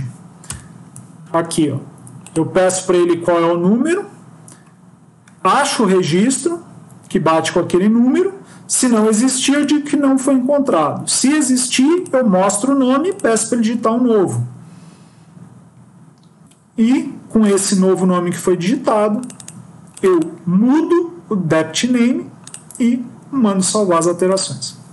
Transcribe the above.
Aqui, ó. Eu peço para ele qual é o número, acho o registro que bate com aquele número. Se não existir, eu digo que não foi encontrado. Se existir, eu mostro o nome e peço para ele digitar um novo. E com esse novo nome que foi digitado, eu mudo o depth name e mando salvar as alterações.